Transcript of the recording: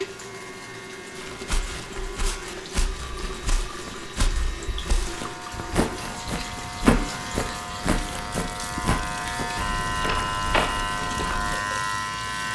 (no speech)